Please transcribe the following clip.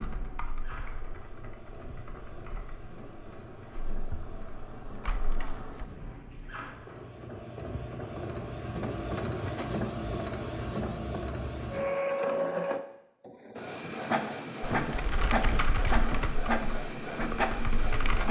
(no speech)